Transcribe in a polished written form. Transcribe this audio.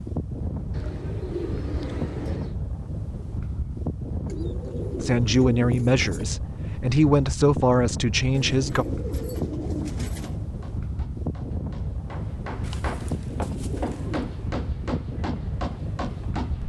sanguinary measures, and he went so far as to change his